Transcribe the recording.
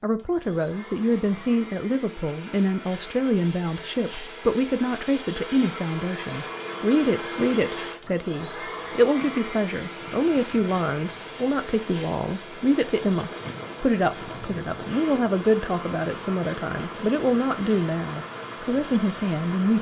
A report arose that you had been seen at Liverpool in an Australian-bound ship, but we could not trace it to any foundation. "Read it," said he. "It will give you pleasure. Only a few lines. Will not take you long. Leave it to Emma. Put it up. We will have a good talk about it some other time, but it will not do now." Caressing his hand and weeping,